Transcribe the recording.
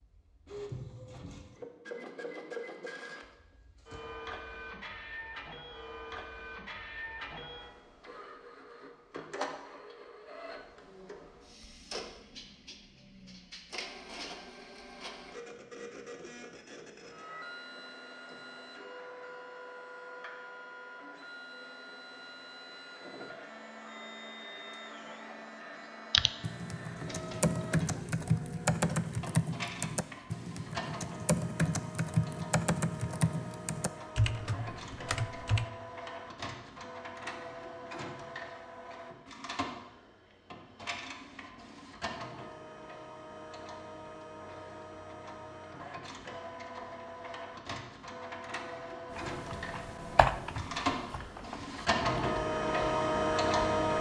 (no speech)